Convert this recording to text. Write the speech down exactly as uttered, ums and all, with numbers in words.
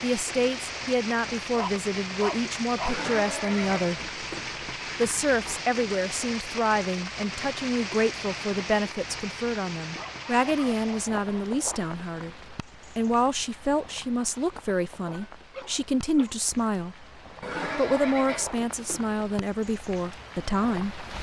The estates he had not before visited were each more picturesque than the other. The serfs everywhere seemed thriving and touchingly grateful for the benefits conferred on them. Raggedy Ann was not in the least downhearted, and while she felt she must look very funny, she continued to smile, but with a more expansive smile than ever before, the time.